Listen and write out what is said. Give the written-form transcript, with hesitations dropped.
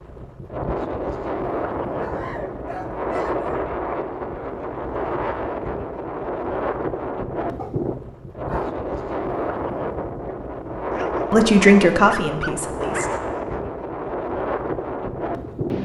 Let you drink your coffee in peace, at least.